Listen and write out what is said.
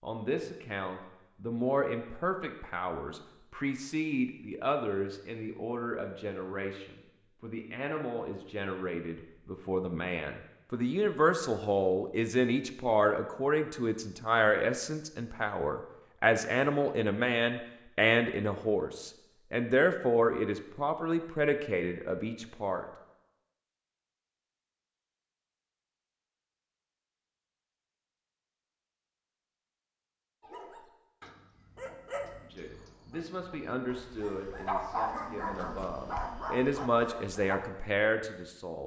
On this account, the more imperfect powers precede the others in the order of generation, for the animal is generated before the man. For the universal whole is in each part according to its entire essence and power, as animal in a man and in a horse, and therefore it is properly predicated of each part. This must be understood in the sense given above, inasmuch as they are compared to the soul.